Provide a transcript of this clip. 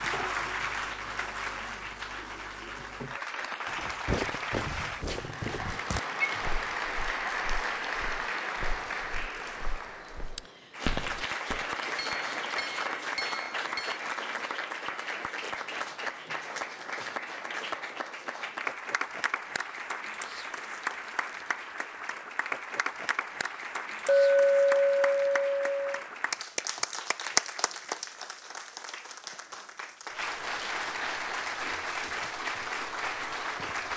(no speech)